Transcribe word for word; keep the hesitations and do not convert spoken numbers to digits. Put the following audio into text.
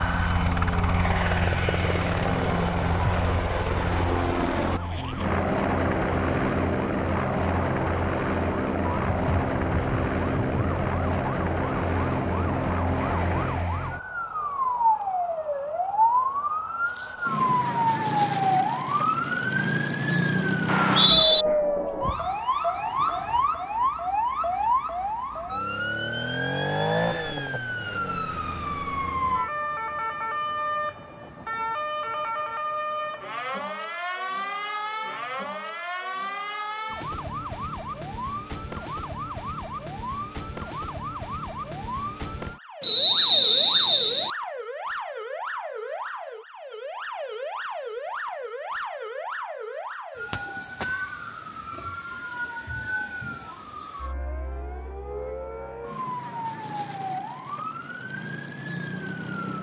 (no speech)